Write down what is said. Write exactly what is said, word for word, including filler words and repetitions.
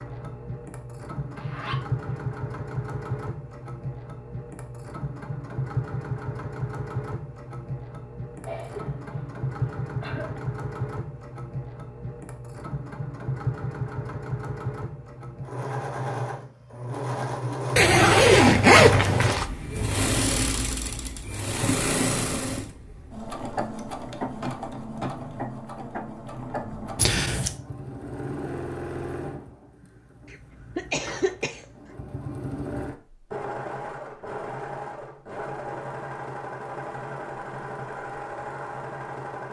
(no speech)